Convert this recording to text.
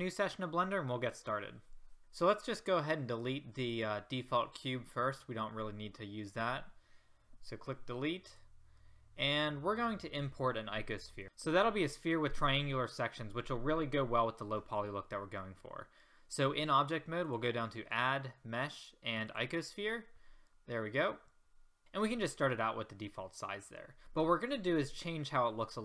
New session of Blender and we'll get started. So let's just go ahead and delete the default cube first. We don't really need to use that. So click delete, and we're going to import an icosphere. So that'll be a sphere with triangular sections, which will really go well with the low poly look that we're going for. So in object mode, we'll go down to add, mesh, and icosphere. There we go. And we can just start it out with the default size there. But what we're going to do is change how it looks a